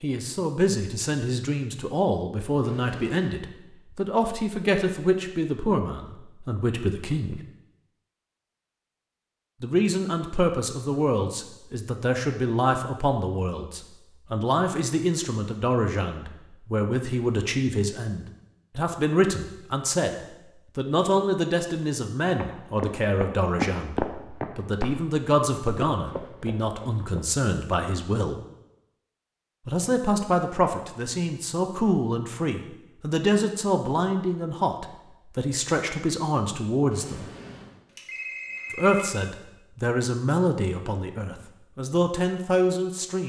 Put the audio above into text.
He is so busy to send his dreams to all before the night be ended, that oft he forgetteth which be the poor man, and which be the king. The reason and purpose of the worlds is that there should be life upon the worlds, and life is the instrument of Dorozhand, wherewith he would achieve his end. It hath been written and said that not only the destinies of men are the care of Dorozhand, but that even the gods of Pegana be not unconcerned by his will. But as they passed by the prophet, they seemed so cool and free, and the desert so blinding and hot, that he stretched up his arms towards them. Earth said, There is a melody upon the earth, as though 10,000 streams